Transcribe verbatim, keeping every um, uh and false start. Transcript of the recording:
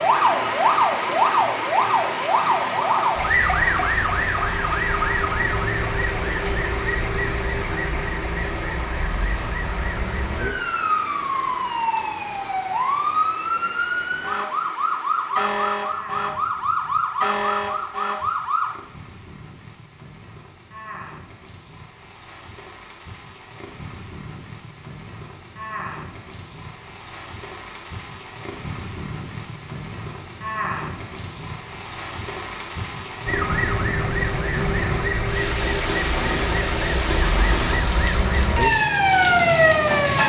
(no speech)